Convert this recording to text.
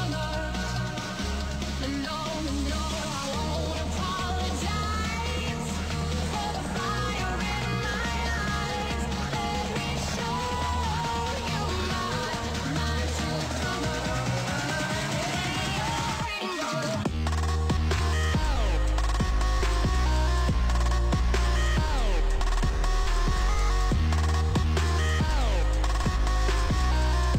(no speech)